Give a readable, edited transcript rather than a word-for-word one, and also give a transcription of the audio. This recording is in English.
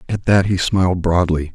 At that he smiled broadly.